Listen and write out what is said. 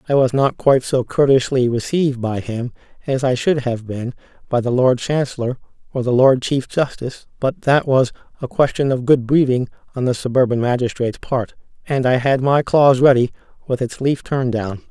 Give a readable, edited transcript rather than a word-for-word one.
I was not quite so courteously received by him as I should have been by the Lord Chancellor or the Lord Chief Justice, but that was a question of good breeding on the suburban magistrate's part, and I had my clause ready with its leaf turned down.